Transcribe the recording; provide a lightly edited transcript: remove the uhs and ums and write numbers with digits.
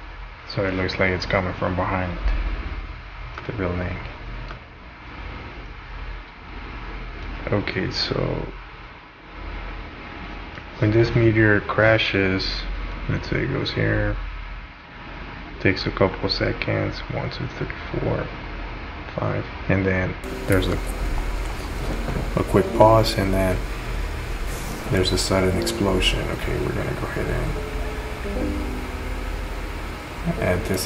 So it looks like it's coming from behind the building. Okay, so when this meteor crashes, let's say it goes here, takes a couple of seconds, 1, 2, 3, 4, 5, and then there's a quick pause, and then there's a sudden explosion. Okay, we're gonna go ahead and add this